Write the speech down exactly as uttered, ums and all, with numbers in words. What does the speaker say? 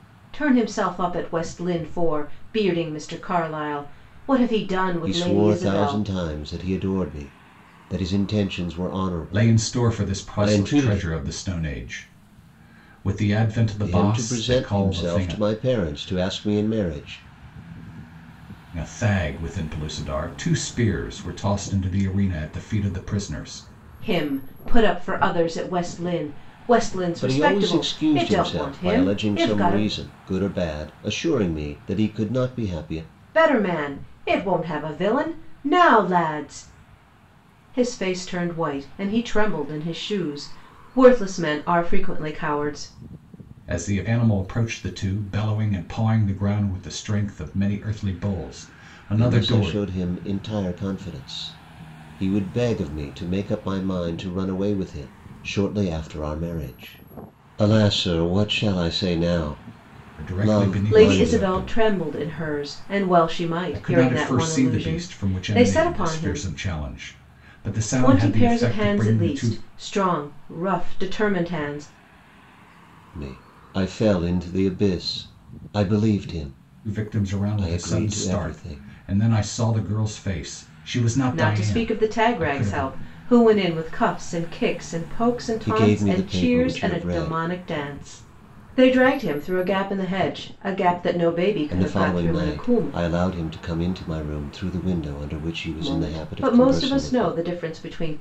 Turn himself up at West Lynne for, bearding Mister Carlyle. What have he done with Lady Isabel? He swore a thousand times that he adored me, that his intentions were honorable. Lay in store for this priceless treasure of the Stone Age. With the advent of the boss, to present himself to my parents to ask me in marriage. A thag within Pellucidar, two spears were tossed into the arena at the feet of the prisoners. Him, put up for others at West Lynne. West Lynne's respectable. But he always excused himself by alleging some reason, good or bad, assuring me that he could not be happier. Better man, it won't have a villain. Now, lads! His face turned white, and he trembled in his shoes. Worthless men are frequently cowards. As the animal approached the two, bellowing and pawing the ground with the strength of many earthly bulls, another door showed him entire confidence. He would beg of me to make up my mind to run away with him shortly after our marriage. Alas, sir, what shall I say now? Love, Lady Isabel trembled in hers, and well she might, hearing that one allusion. The beast from which they set upon him. Fearsome challenge. But the sound Twenty had the pairs of hands at least, strong, rough, determined hands. Me. I fell into the abyss. I believed him. Victims around with a sudden start, everything. And then I saw the girl's face. She was not Not Diane. To speak of the Tagrag's help, who went in with cuffs and kicks and pokes and taunts and cheers and a demonic dance. They dragged him through a gap in the hedge, a gap that no baby could have got through in a coombe. I allowed him to come into my room through the window under which he was in the habit of conversing. But most of us know the difference between